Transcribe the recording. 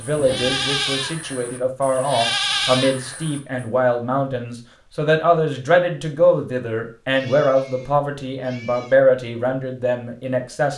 villages which were situated afar off, amid steep and wild mountains, so that others dreaded to go thither, and whereof the poverty and barbarity rendered them inaccessible